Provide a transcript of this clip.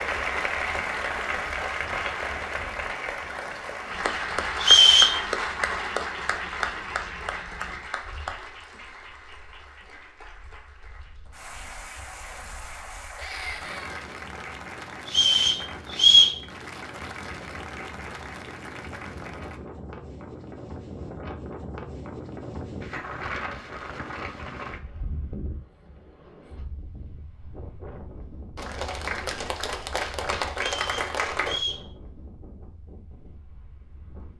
(no speech)